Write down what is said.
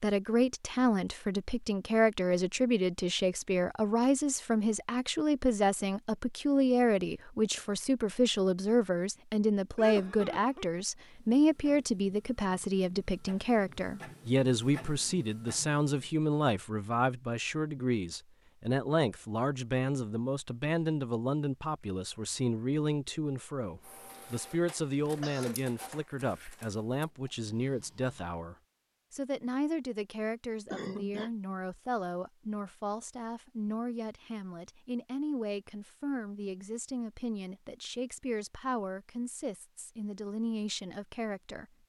that a great talent for depicting character is attributed to Shakespeare arises from his actually possessing a peculiarity which for superficial observers, and in the play of good actors, may appear to be the capacity of depicting character. Yet as we proceeded, the sounds of human life revived by sure degrees, and at length large bands of the most abandoned of a London populace were seen reeling to and fro. The spirits of the old man again flickered up as a lamp which is near its death hour. So that neither do the characters of Lear, nor Othello, nor Falstaff, nor yet Hamlet in any way confirm the existing opinion that Shakespeare's power consists in the delineation of character.